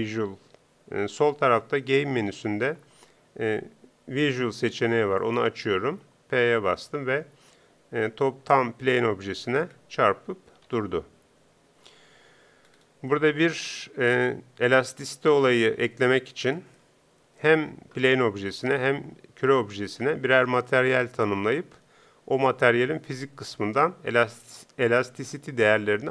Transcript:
Visual. Sol tarafta Game menüsünde Visual seçeneği var. Onu açıyorum. P'ye bastım ve top tam plane objesine çarpıp durdu. Burada bir elastisite olayı eklemek için hem plane objesine hem küre objesine birer materyal tanımlayıp o materyalin fizik kısmından elasticity değerlerini